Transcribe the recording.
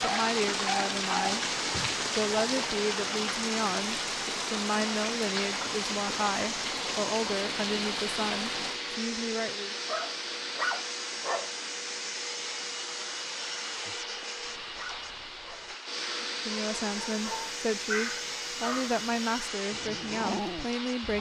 but my dear God am I. Beloved be that leads me on, when mine own lineage is more high, or older, underneath the sun, to use me rightly. Senora Sanson, said she, only that my master is breaking out, plainly breaking